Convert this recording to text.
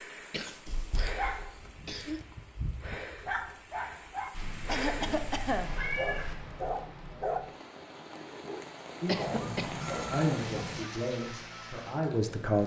I ended up regretting her eye was the cause